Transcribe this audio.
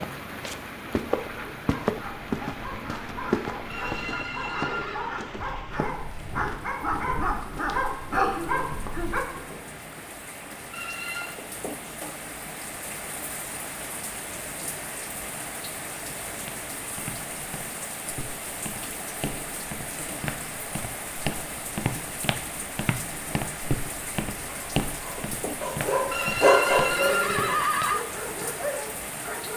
(no speech)